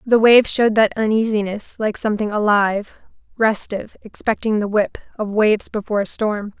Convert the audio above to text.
The wave showed that uneasiness, like something alive, restive, expecting the whip of waves before a storm.